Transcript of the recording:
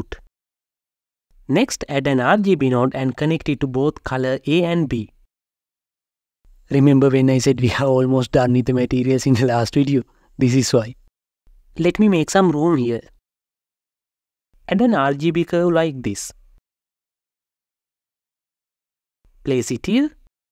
Next, add an RGB node and connect it to both color A and B. Remember when I said we are almost done with the materials in the last video? This is why. Let me make some room here. Add an RGB curve like this. Place it here